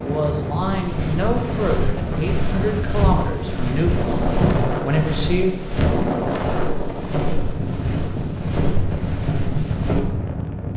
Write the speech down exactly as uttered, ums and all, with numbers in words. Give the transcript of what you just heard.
was lying no further than eight hundred kilometers from Newfoundland when it received